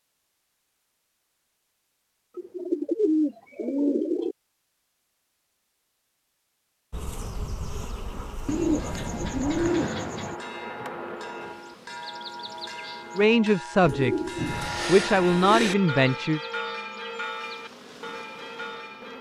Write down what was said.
Range of subjects, which I will not even venture.